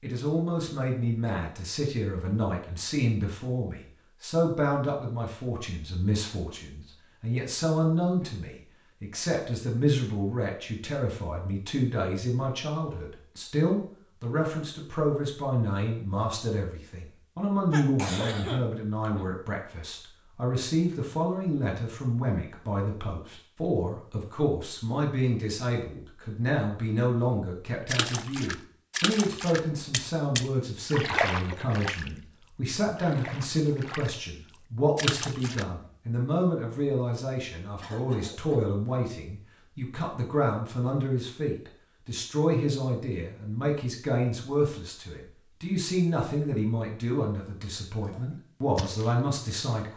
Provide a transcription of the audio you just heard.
It has almost made me mad to sit here of a night and see him before me, so bound up with my fortunes and misfortunes, and yet so unknown to me, except as the miserable wretch who terrified me 2 days in my childhood. Still, the reference to Provis by name mastered everything. On a Monday morning, when Herbert and I were at breakfast, I received the following letter from Wemmick by the post. For, of course, my being disabled could now be no longer kept out of view. When he had spoken some sound words of sympathy and encouragement, we sat down to consider the question, what was to be done? In the moment of realization, after all his toil and waiting, you cut the ground from under his feet, destroy his idea, and make his gains worthless to him. Do you see nothing that he might do under the disappointment? Was that I must decide